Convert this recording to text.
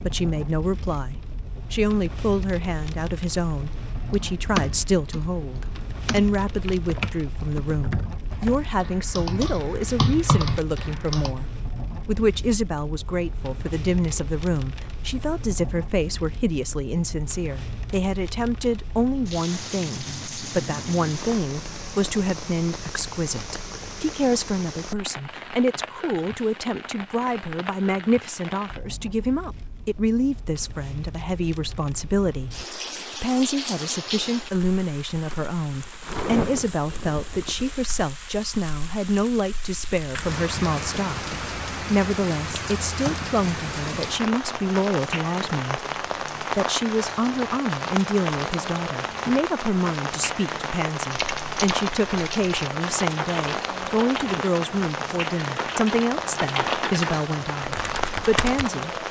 but she made no reply. She only pulled her hand out of his own, which he tried still to hold, and rapidly withdrew from the room. "Your having so little is a reason for looking for more." With which Isabel was grateful for the dimness of the room. She felt as if her face were hideously insincere. They had attempted only one thing, but that one thing was to have been exquisite. He cares for another person, and it's cruel to attempt to bribe her by magnificent offers to give him up. It relieved this friend of a heavy responsibility. Pansy had a sufficient illumination of her own, and Isabel felt that she herself just now had no light to spare from her small stock. Nevertheless, it still clung to her that she must be loyal to Osmond, that she was on her honor in dealing with his daughter. She made up her mind to speak to Pansy, and she took an occasion the same day, going to the girl's room before dinner. "Something else, then?" Isabel went on. But Pansy,